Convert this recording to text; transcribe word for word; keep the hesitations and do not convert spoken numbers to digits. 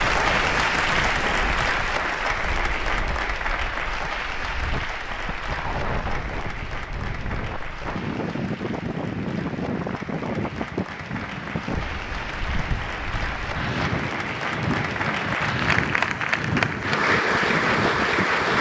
(no speech)